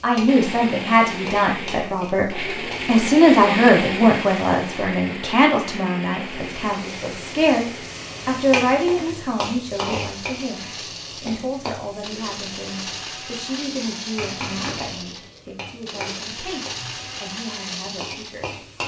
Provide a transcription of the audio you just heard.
"I knew something had to be done," said Robert. "As soon as I heard they weren't going to let us burn any candles tomorrow night because Callie was scared." After arriving at his home, he showed her lunch to him and told her all that had happened to him. But she didn't do anything that night because he was ready for the cake, and he had another secret.